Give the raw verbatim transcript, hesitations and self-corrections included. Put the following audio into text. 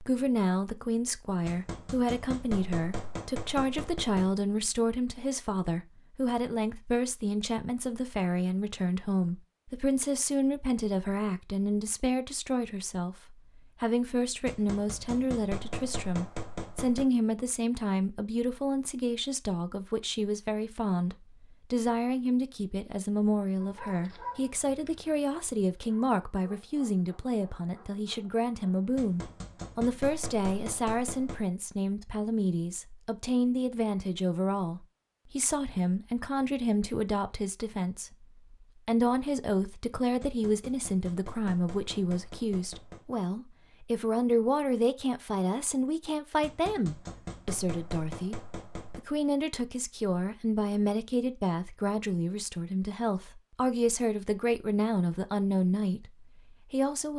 Gouvernail, the queen's squire, who had accompanied her, took charge of the child and restored him to his father, who had at length burst the enchantments of the fairy and returned home. The princess soon repented of her act, and in despair destroyed herself, having first written a most tender letter to Tristram, sending him at the same time a beautiful and sagacious dog of which she was very fond, desiring him to keep it as a memorial of her. He excited the curiosity of King Mark by refusing to play upon it till he should grant him a boon. On the first day, a Saracen prince named Palamedes obtained the advantage over all. He sought him and conjured him to adopt his defense, and on his oath declared that he was innocent of the crime of which he was accused. "Well, if we're underwater, they can't fight us, and we can't fight them," asserted Dorothy. The queen undertook his cure, and by a medicated bath gradually restored him to health. Argius heard of the great renown of the unknown knight. He also